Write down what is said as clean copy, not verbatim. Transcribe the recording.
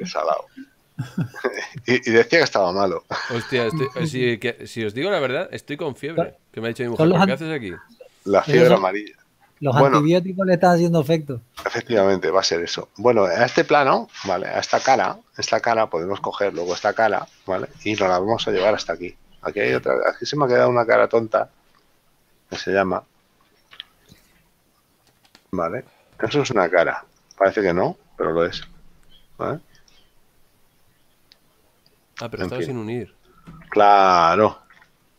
salado. y decía que estaba malo. Hostia, si os digo la verdad, estoy con fiebre. Que me ha dicho mi mujer, ¿qué haces aquí? La fiebre amarilla. Los antibióticos le están haciendo efecto. Efectivamente, va a ser eso. Bueno, a este plano, ¿vale? A esta cara podemos coger luego esta cara, ¿vale? Y nos la vamos a llevar hasta aquí. Aquí hay otra, aquí se me ha quedado una cara tonta, que se llama, ¿vale? Eso es una cara. Parece que no, pero lo es. ¿Vale? Ah, pero estaba sin unir. Claro.